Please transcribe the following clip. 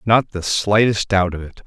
not the slightest doubt of it.